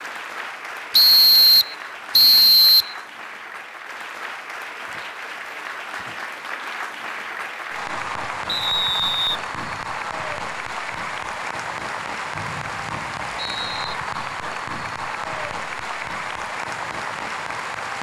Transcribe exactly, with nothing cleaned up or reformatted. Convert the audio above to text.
(no speech)